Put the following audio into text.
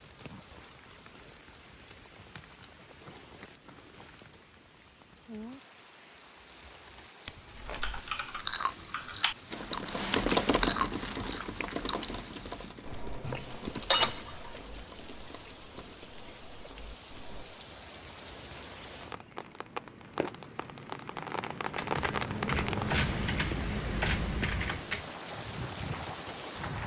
Mhm.